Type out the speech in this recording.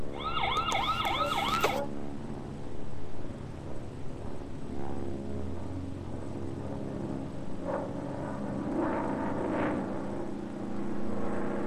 (no speech)